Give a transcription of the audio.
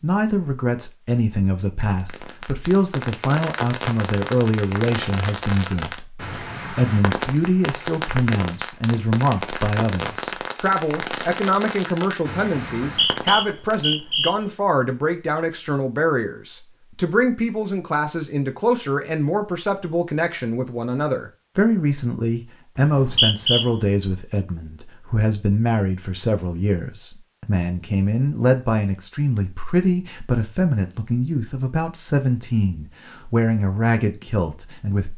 Neither regrets anything of the past, but feels that the final outcome of their earlier relation has been good. Edmund's beauty is still pronounced and is remarked by others. Travel, economic and commercial tendencies have at present gone far to break down external barriers, to bring peoples and classes into closer and more perceptible connection with one another. Very recently, Emo spent several days with Edmund, who has been married for several years. A man came in, led by an extremely pretty but effeminate-looking youth of about 17, wearing a ragged kilt and with